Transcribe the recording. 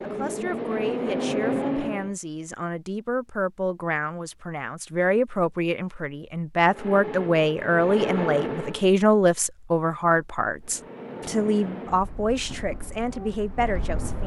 A cluster of grave yet cheerful pansies on a deeper purple ground was pronounced very appropriate and pretty, and Beth worked away early and late with occasional lifts over hard parts. To leave off boyish tricks and to behave better, Josephine.